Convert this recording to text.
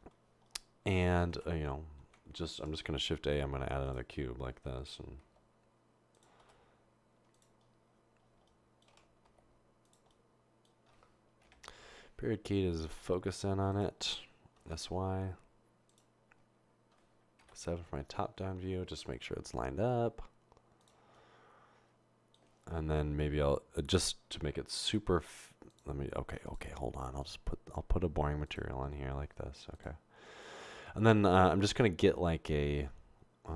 And, you know, I'm just going to Shift A. I'm going to add another cube like this. And period key is focus in on it. SY. 7 for my top-down view. Just make sure it's lined up. And then maybe I'll just to make it super. Okay, hold on. I'll put a boring material in here like this. Okay. And then I'm just gonna get like a